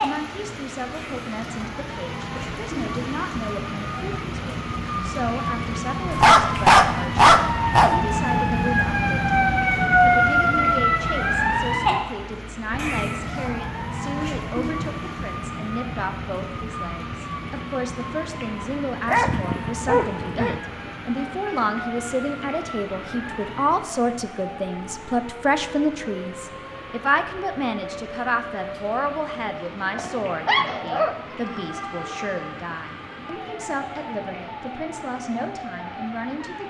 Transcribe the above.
monkeys threw several coconuts into the cage, but the prisoner did not know what kind of food these were. So, after several attempts to bite the hard he decided they were not good to eat. But the gigadoo gave chase, and so swiftly did its 9 legs carry it that soon it overtook the prince and nipped off both his legs. Of course, the first thing Zulu asked for was something to eat. And before long, he was sitting at a table heaped with all sorts of good things, plucked fresh from the trees. If I can but manage to cut off that horrible head with my sword, the beast will surely die. Finding himself at liberty, the prince lost no time in running to the